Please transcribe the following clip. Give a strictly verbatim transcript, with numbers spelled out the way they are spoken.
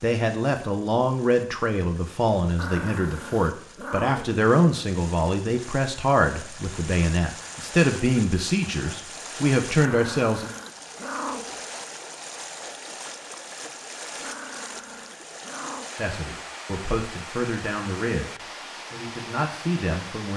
They had left a long red trail of the fallen as they entered the fort, but after their own single volley they pressed hard with the bayonet. Instead of being besiegers, we have turned ourselves necessity were posted further down the ridge, so we could not see them from where